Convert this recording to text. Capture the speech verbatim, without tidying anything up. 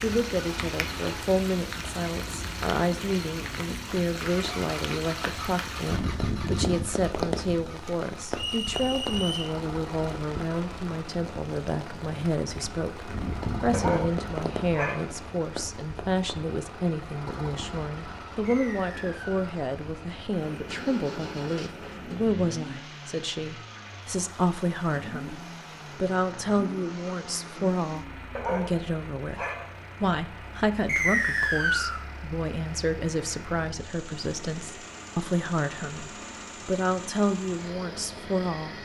She looked at each other for a full minute in silence, our eyes meeting in the clear bluish light of the electric clock which he had set on the table before us. He trailed the muzzle of the revolver round from my temple to the back of my head as he spoke, pressing it into my hair in its force in a fashion that was anything but reassuring. The woman wiped her forehead with a hand that trembled like a leaf. "Where was I?" said she. "This is awfully hard, honey, but I'll tell you once for all and get it over with." "Why, I got drunk, of course," the boy answered, as if surprised at her persistence. "Awfully hard, honey, but I'll tell you once for all